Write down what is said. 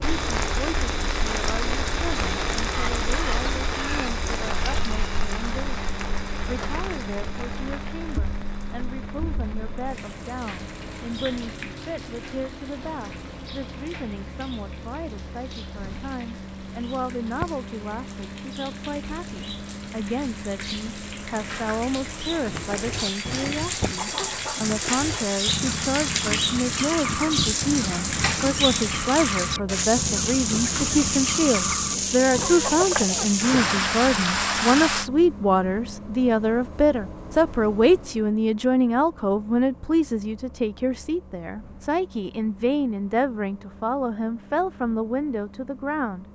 Muito disso I was present until a day I listened with the utmost care and diligence. Retire therefore to your chamber, and repose on your bed of down, and when you see fit repair to the bath. This reasoning somewhat bridled Psyche for a time, and while the novelty lasted she felt quite happy. Again said he, Hast thou almost perished by the same curiosity? On the contrary, she charged her to make no attempt to see him, for it was his pleasure, for the best of reasons, to keep concealed. There are 2 fountains in Venus's garden, one of sweet waters, the other of bitter. Supper awaits you in the adjoining alcove when it pleases you to take your seat there. Psyche, in vain endeavoring to follow him, fell from the window to the ground.